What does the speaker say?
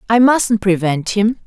I mustn't prevent him.